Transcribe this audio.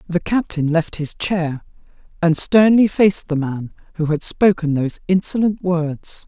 The captain left his chair and sternly faced the man who had spoken those insolent words.